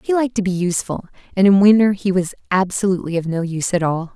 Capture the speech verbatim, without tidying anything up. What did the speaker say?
He liked to be useful, and in winter he was absolutely of no use at all.